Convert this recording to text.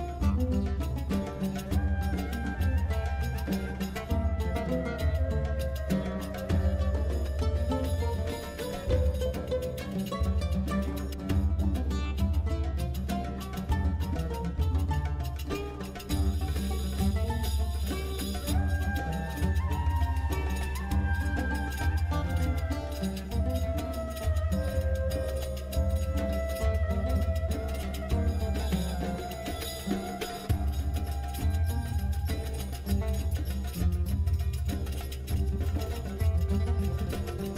(no speech)